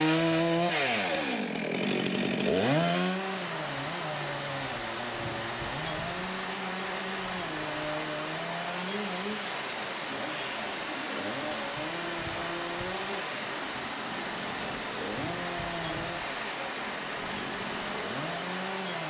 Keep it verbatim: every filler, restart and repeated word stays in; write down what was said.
(no speech)